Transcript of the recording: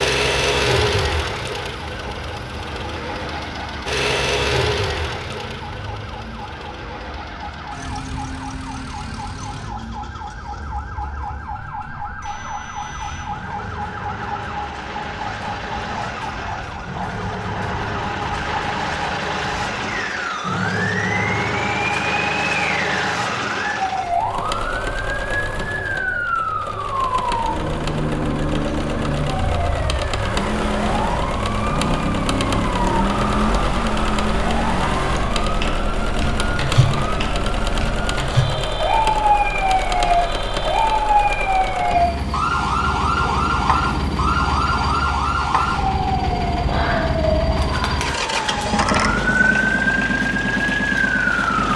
(no speech)